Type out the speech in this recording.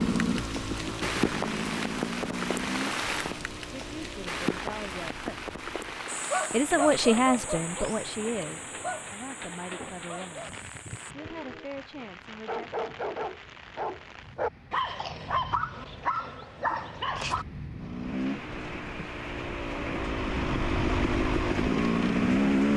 It isn't what she has been, but what she is. And that's a mighty clever woman. You had a fair chance and rejected it.